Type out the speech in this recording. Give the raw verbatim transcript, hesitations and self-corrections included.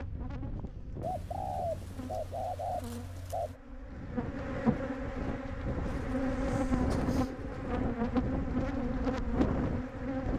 (no speech)